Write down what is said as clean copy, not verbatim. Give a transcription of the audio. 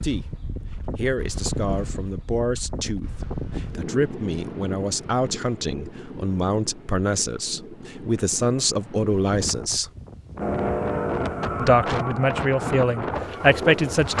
See, here is the scar from the boar's tooth that ripped me when I was out hunting on Mount Parnassus with the sons of Autolycus. Doctor, with much real feeling. I expected such